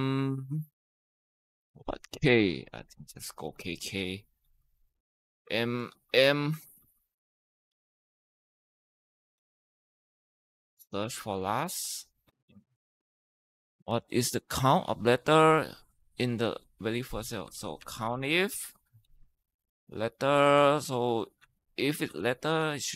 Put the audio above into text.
What K? I think just go KK. M. Search for last. What is the count of letter in the very first cell? So count if letter. So if it's letter, it